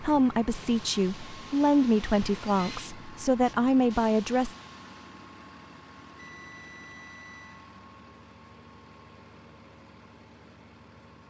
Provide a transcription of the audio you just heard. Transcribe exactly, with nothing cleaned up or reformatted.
Come, I beseech you, lend me twenty francs, so that I may buy a dress.